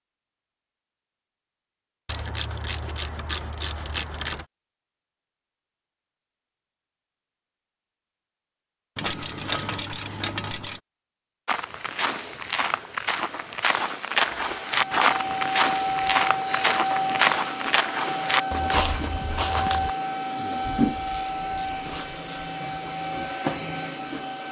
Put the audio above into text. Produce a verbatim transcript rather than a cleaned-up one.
(no speech)